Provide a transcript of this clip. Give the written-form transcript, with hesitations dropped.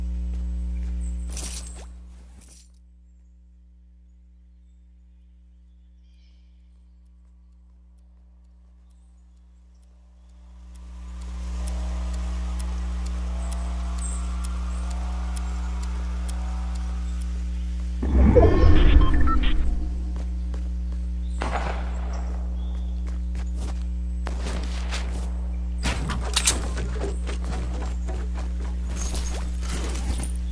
(no speech)